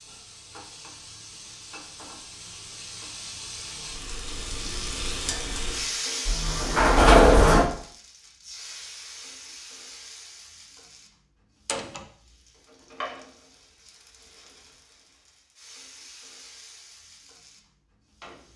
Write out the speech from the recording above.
(no speech)